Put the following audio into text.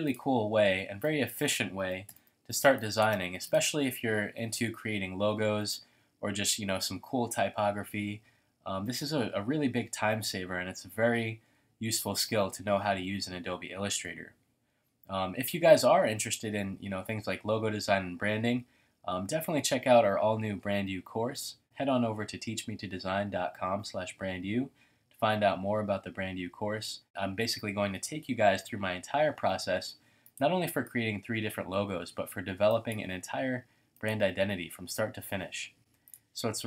really cool way and very efficient way to start designing, especially if you're into creating logos or just, you know, some cool typography. This is a really big time saver, and it's a very useful skill to know how to use in Adobe Illustrator. If you guys are interested in, you know, things like logo design and branding, definitely check out our all-new BrandU course. Head on over to teachmetodesign.com/brandu to find out more about the BrandU course. I'm basically going to take you guys through my entire process, not only for creating 3 different logos, but for developing an entire brand identity from start to finish. So it's